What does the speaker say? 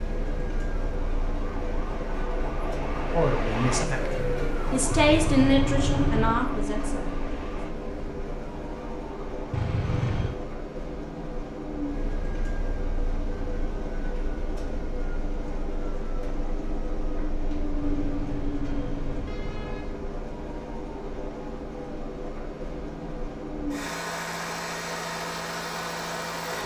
His taste in literature and art was excellent.